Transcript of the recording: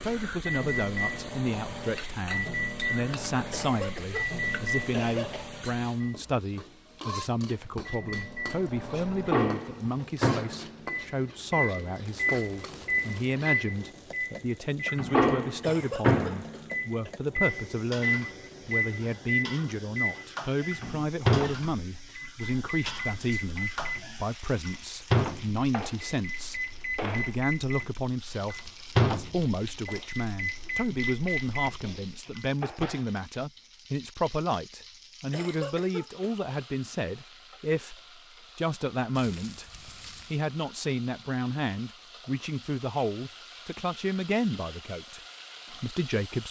Toby put another doughnut in the outstretched hand, and then sat silently, as if in a brown study over some difficult problem. Toby firmly believed that the monkey's face showed sorrow at his fall, and he imagined that the attentions which were bestowed upon him were for the purpose of learning whether he had been injured or not. Toby's private hoard of money was increased that evening by presents, 90 cents, and he began to look upon himself as almost a rich man. Toby was more than half convinced that Ben was putting the matter in its proper light, and he would have believed all that had been said if, just at that moment, he had not seen that brown hand reaching through the hole to clutch him again by the coat. Mr. Jacobs